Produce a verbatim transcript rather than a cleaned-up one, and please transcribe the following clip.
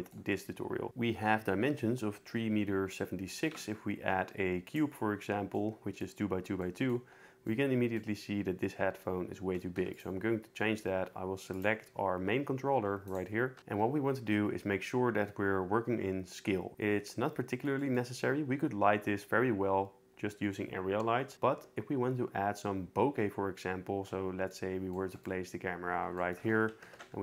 this tutorial. We have dimensions of three meters seventy-six. If we add a cube, for example, which is two by two by two, we can immediately see that this headphone is way too big. So I'm going to change that. I will select our main controller right here. And what we want to do is make sure that we're working in scale. It's not particularly necessary. We could light this very well just using area lights. But if we want to add some bokeh, for example, so let's say we were to place the camera right here, and